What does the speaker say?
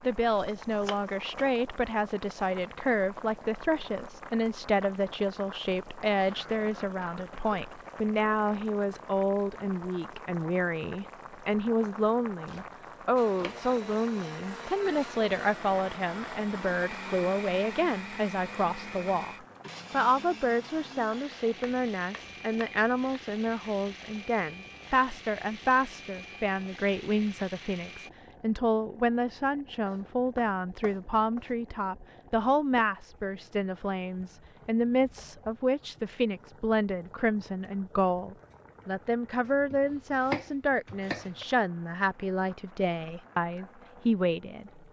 The bill is no longer straight but has a decided curve like the thrush's, and instead of the chisel-shaped edge there is a rounded point. But now he was old and weak and weary, and he was lonely. Oh, so lonely. 10 minutes later I followed him, and the bird flew away again as I crossed the wall. But all the birds were sound asleep in their nests, and the animals in their holes and dens. Faster and faster fanned the great wings of the phoenix, until when the sun shone full down through the palm tree top, the whole mass burst into flames, in the midst of which the phoenix blended crimson and gold. Let them cover themselves in darkness and shun the happy light of day. He waited.